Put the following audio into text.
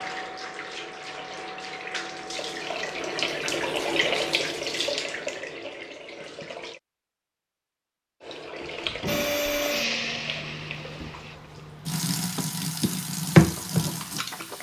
(no speech)